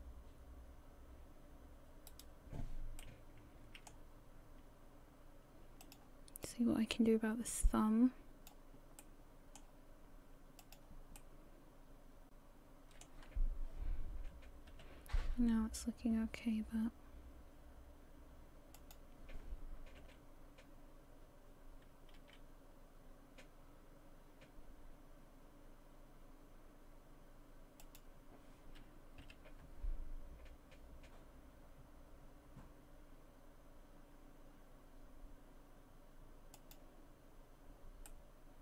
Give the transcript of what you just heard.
See what I can do about this thumb. Now it's looking okay, but